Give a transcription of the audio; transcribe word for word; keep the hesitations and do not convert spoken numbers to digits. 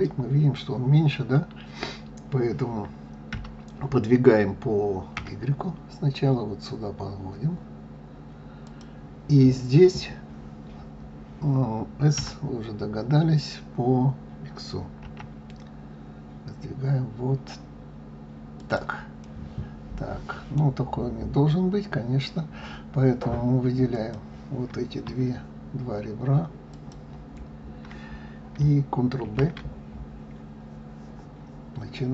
Мы видим, что он меньше, да? Поэтому подвигаем по Y. Сначала вот сюда подводим. И здесь S, вы уже догадались, по X. Сдвигаем вот так. Так, ну такой он не должен быть, конечно. Поэтому мы выделяем вот эти две, два ребра. И контрол бэ. Начинаем.